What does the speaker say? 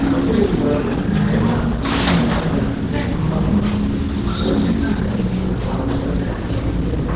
(no speech)